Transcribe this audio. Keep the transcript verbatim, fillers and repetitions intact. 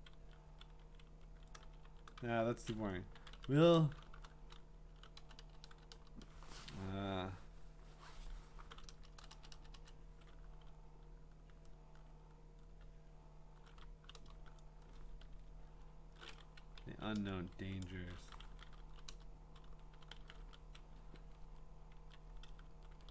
Yeah, that's too boring. We'll... Uh... The unknown dangers.